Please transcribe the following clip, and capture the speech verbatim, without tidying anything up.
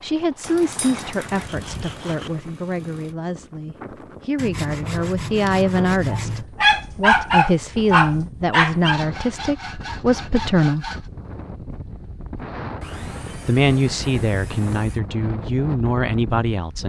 She had soon ceased her efforts to flirt with Gregory Leslie. He regarded her with the eye of an artist. What of his feeling that was not artistic was paternal. The man you see there can neither do you nor anybody else